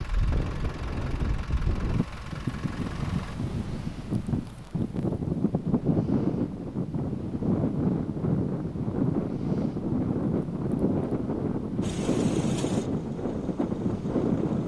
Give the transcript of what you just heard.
(no speech)